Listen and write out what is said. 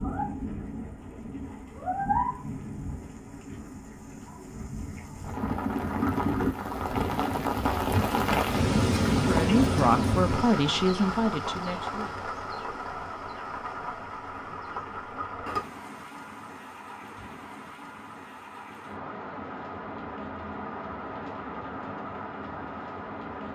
Rock for a party she is invited to next week.